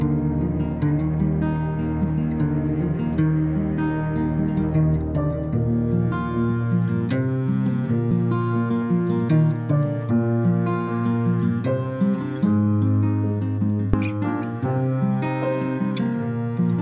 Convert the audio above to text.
(no speech)